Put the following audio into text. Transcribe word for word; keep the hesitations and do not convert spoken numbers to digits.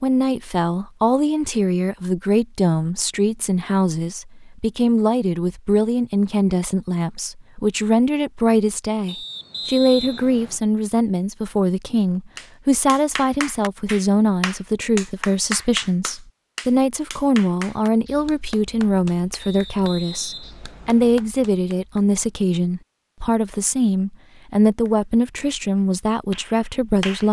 When night fell, all the interior of the Great Dome, streets and houses, became lighted with brilliant incandescent lamps, which rendered it bright as day. She laid her griefs and resentments before the king, who satisfied himself with his own eyes of the truth of her suspicions. The Knights of Cornwall are in ill repute in romance for their cowardice, and they exhibited it on this occasion, part of the same, and that the weapon of Tristram was that which reft her brother's life.